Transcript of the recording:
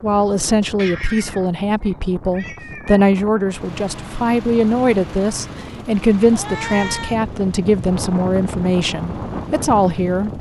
While essentially a peaceful and happy people, the Nyjorders were justifiably annoyed at this and convinced the tramp's captain to give them some more information. It's all here.